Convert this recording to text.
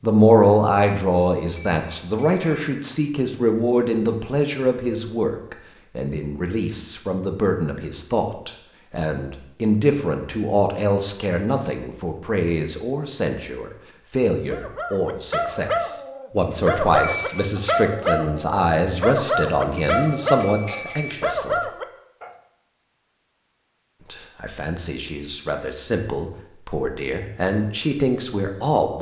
The moral I draw is that the writer should seek his reward in the pleasure of his work and in release from the burden of his thought, and, indifferent to aught else, care nothing for praise or censure, failure or success. Once or twice Mrs. Strickland's eyes rested on him somewhat anxiously. I fancy she's rather simple, poor dear, and she thinks we're all